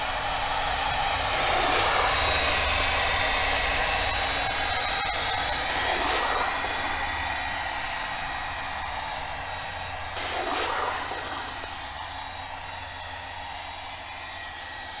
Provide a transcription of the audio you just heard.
(no speech)